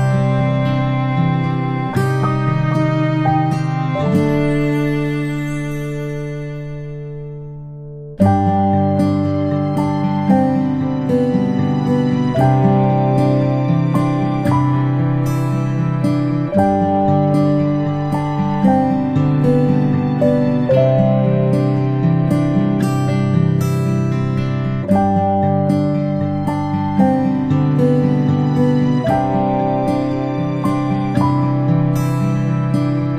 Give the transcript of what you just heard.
(no speech)